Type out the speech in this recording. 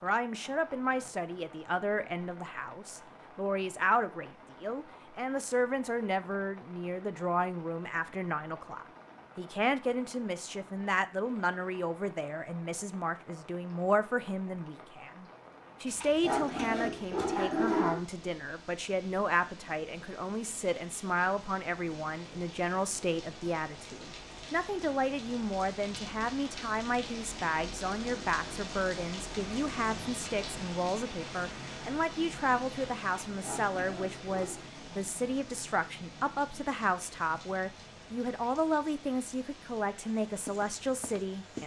for I am shut up in my study at the other end of the house. Laurie is out a great deal, and the servants are never near the drawing-room after 9 o'clock. He can't get into mischief in that little nunnery over there, and Mrs. March is doing more for him than we can. She stayed till Hannah came to take her home to dinner, but she had no appetite and could only sit and smile upon everyone in a general state of beatitude. Nothing delighted you more than to have me tie my goose bags on your backs or burdens, give you hats and sticks and rolls of paper, and let you travel to the house from the cellar, which was the city of destruction, up to the housetop, where you had all the lovely things you could collect to make a celestial city.